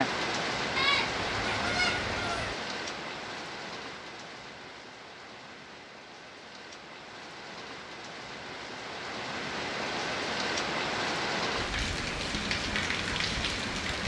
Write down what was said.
(no speech)